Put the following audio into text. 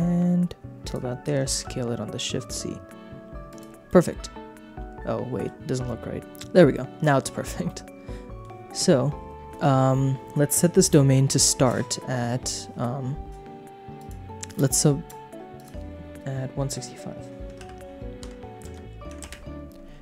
And till about there, scale it on the Shift-C. Perfect. Oh wait, doesn't look right. There we go, now it's perfect. So, let's set this domain to start at, let's sub at 165.